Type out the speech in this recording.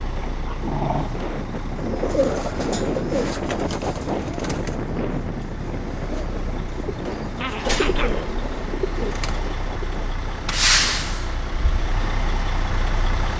(no speech)